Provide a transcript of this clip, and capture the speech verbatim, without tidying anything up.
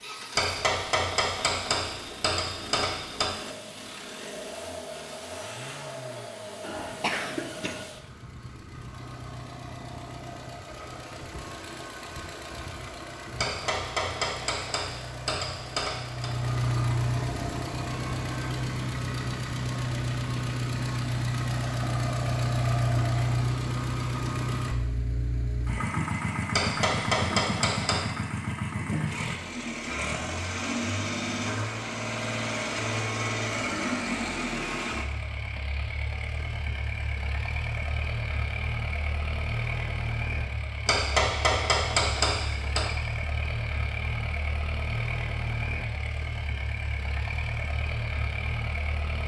(no speech)